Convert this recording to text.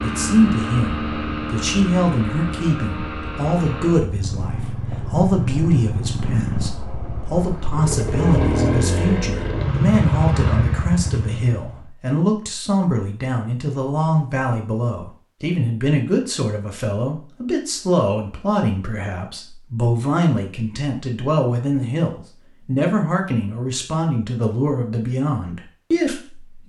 It seemed to him that she held in her keeping all the good of his life, all the beauty of his past, all the possibilities of his future. The man halted on the crest of the hill and looked somberly down into the long valley below. Stephen had been a good sort of a fellow, a bit slow and plodding perhaps, bovinely content to dwell within the hills, never hearkening or responding to the lure of the beyond. If,